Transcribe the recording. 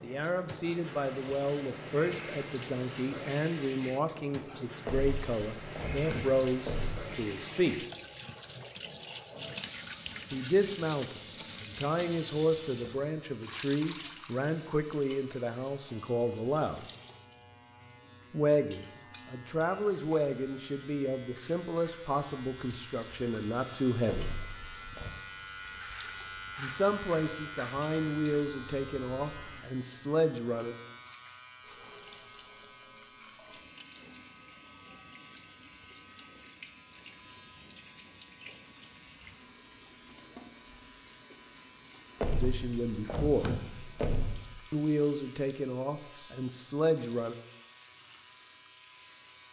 The Arab seated by the well looked first at the donkey, and, remarking its gray color, half rose to his feet. He dismounted, and tying his horse to the branch of a tree, ran quickly into the house and called aloud. Wagon. A traveler's wagon should be of the simplest possible construction and not too heavy. In some places, the hind wheels are taken off and sledge runners position than before. The wheels are taken off and sledge runners